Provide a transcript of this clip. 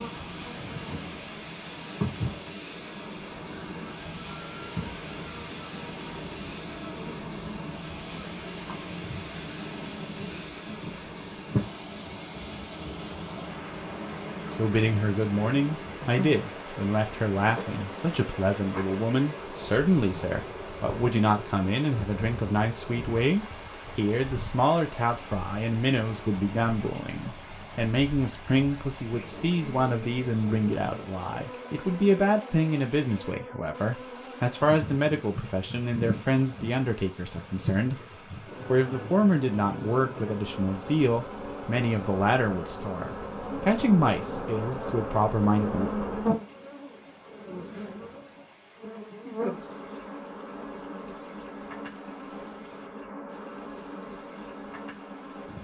So bidding her good morning, I did, and left her laughing. Such a pleasant little woman. "Certainly, sir. But would you not come in and have a drink of nice sweet whey? Here the smaller trout fry and minnows would be gambolling, and making a spring pussy would seize one of these and bring it out alive. It would be a bad thing in a business way, however, as far as the medical profession and their friends the undertakers are concerned, for if the former did not work with additional zeal, many of the latter would starve. Catching mice is, to a proper-minded